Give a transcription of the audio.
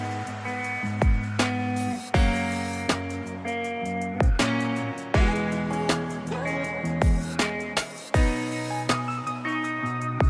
(no speech)